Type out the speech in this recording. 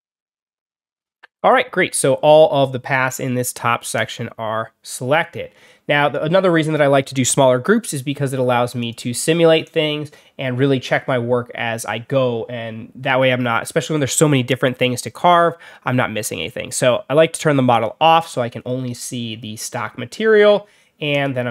All right, great. So all of the paths in this top section are selected. Now, another reason that I like to do smaller groups is because it allows me to simulate things and really check my work as I go. And that way I'm not, especially when there's so many different things to carve, I'm not missing anything. So I like to turn the model off so I can only see the stock material. And then